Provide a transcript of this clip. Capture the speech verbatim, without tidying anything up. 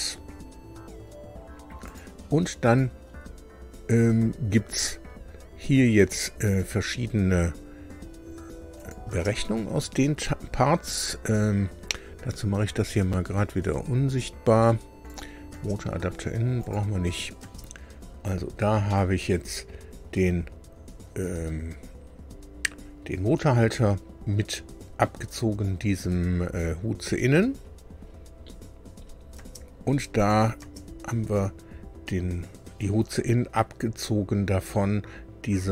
Und dann ähm, gibt es hier jetzt äh, verschiedene Berechnungen aus den Parts. Ähm, dazu mache ich das hier mal gerade wieder unsichtbar. Motoradapter innen brauchen wir nicht. Also da habe ich jetzt den, ähm, den Motorhalter mit abgezogen, diesem äh, Huze innen. Und da haben wir den, die Huze innen abgezogen davon, diese